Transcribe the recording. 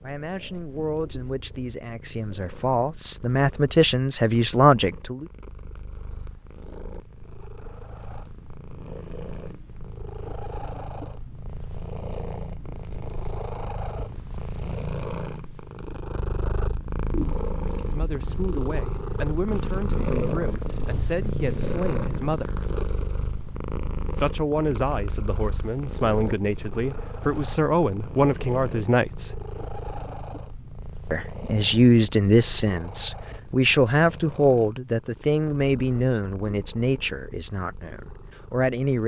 By imagining worlds in which these axioms are false, the mathematicians have used logic to His mother swooned away, and the women turned him from the room and said he had slain his mother. "Such a one as I," said the horseman, smiling good-naturedly, for it was Sir Owen, one of King Arthur's knights. Is used in this sense, we shall have to hold that the thing may be known when its nature is not known, or at any rate